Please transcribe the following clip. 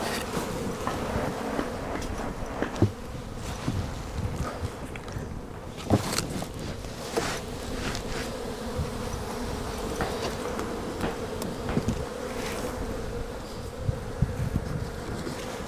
(no speech)